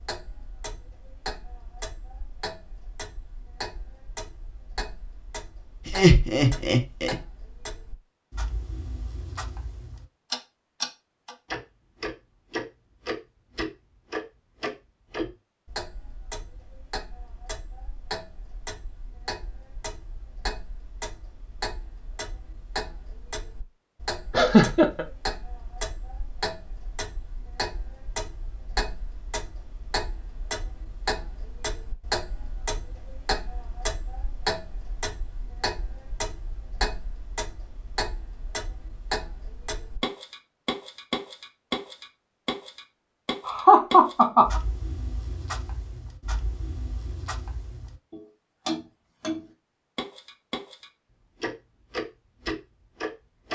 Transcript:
(no speech)